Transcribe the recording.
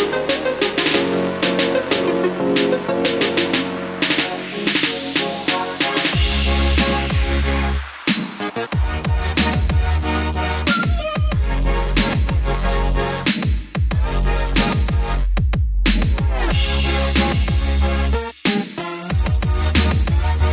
(no speech)